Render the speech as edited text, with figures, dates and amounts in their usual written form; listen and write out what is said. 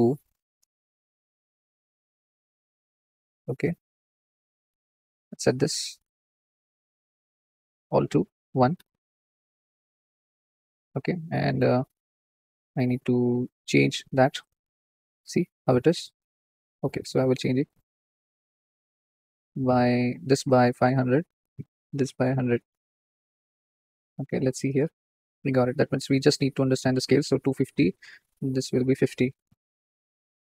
Okay, set this all to 1. Okay, and I need to change that. See how it is. Okay, so I will change it by this by 500, this by 100. Okay, let's see here. We got it. That means we just need to understand the scale. So 250, this will be 50.